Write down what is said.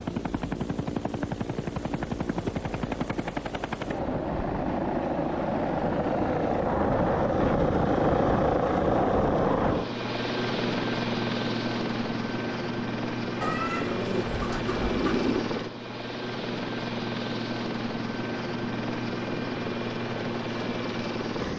(no speech)